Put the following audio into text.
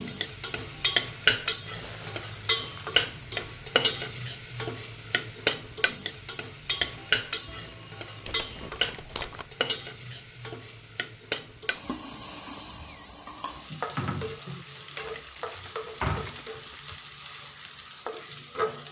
(no speech)